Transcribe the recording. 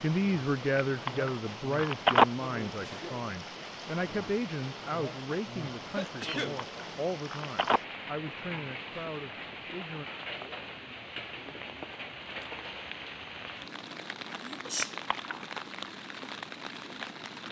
In these were gathered together the brightest young minds I could find, and I kept agents out raking the country for more all the time. I was training a crowd of ignorant...